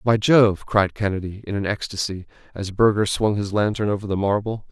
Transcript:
"By Jove!" cried Kennedy in an ecstasy as Burger swung his lantern over the marble.